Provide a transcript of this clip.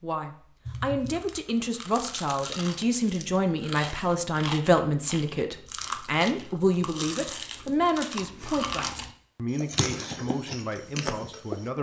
Why? I endeavoured to interest Rothschild and induce him to join me in my Palestine Development Syndicate. And, will you believe it, the man refused point blank. Communicate emotion by impulse to another